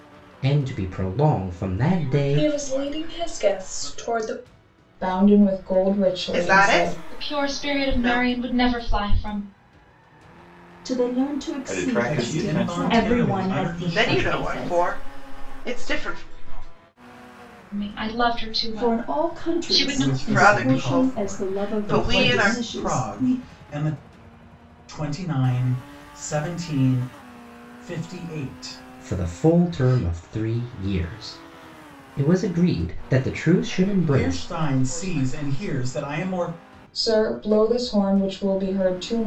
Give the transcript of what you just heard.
and to be prolonged from that day. He was leading his guests toward the bounded with gold ritually. Is that it? The pure spirit of Marion would never fly from. So they learn to exceed everyone has these Then you know what for. It's different. I loved her too well. For in all countries, she would know for other people, as the love of but we in our Prague and the 29, 17, 58. For the full term of 3 years. It was agreed that the truce should embrace. Stein sees and hears that I am more. Sir, blow this horn, which will be heard 2